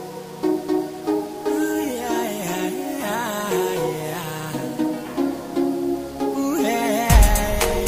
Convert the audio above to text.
(no speech)